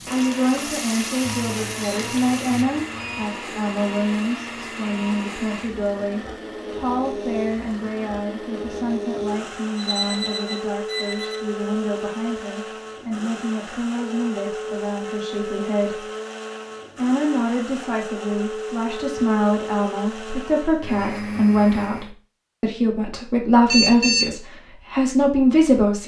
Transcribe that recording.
I'm going to answer Gilbert's letter tonight, Anna. Alma Williams, standing in the pantry doorway, tall, fair, and gray-eyed, with the sunset light coming down over the dark firs through the window behind her, and making a primrose nimbus around her shapely head. Anna nodded decisively, flashed a smile at Alma, picked up her cat, and went out. But Hubert, with laughing emphasis, has not been visible since